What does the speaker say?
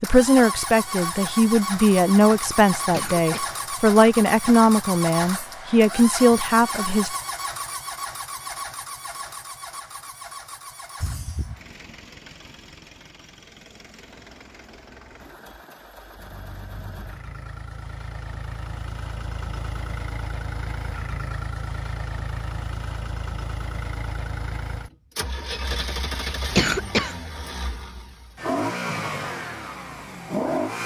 The prisoner expected that he would be at no expense that day, for like an economical man, he had concealed half of his